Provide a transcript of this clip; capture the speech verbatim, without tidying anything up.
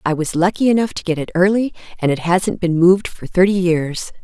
I was lucky enough to get it early, and it hasn't been moved for thirty years.